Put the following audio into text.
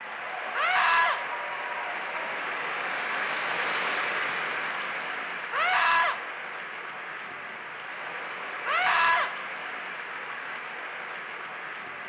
(no speech)